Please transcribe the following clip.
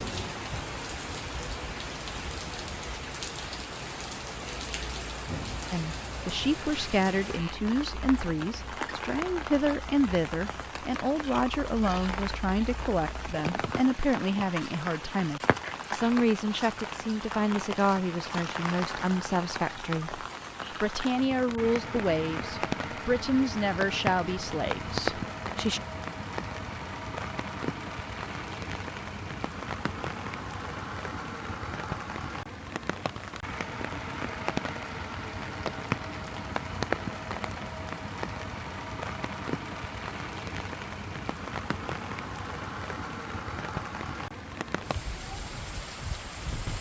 And the sheep were scattered in 2s and 3s, straying hither and thither, and Old Roger alone was trying to collect them, and apparently having a hard time of it. For some reason, Shepherd seemed to find the cigar he was smoking most unsatisfactory. Britannia rules the waves. Britons never shall be slaves.